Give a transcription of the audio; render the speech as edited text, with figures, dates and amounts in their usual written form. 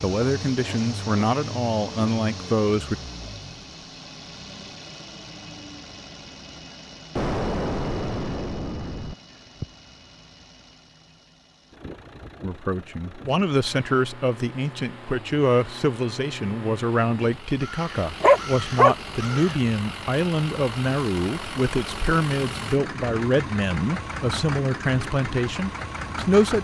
The weather conditions were not at all unlike those which were approaching. One of the centers of the ancient Quechua civilization was around Lake Titicaca. Was not the Nubian island of Nauru, with its pyramids built by red men, a similar transplantation? No such